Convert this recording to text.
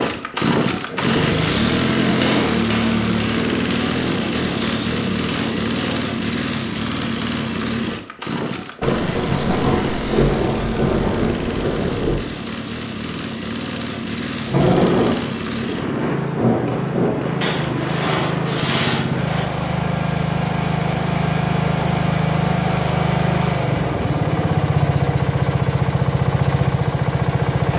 (no speech)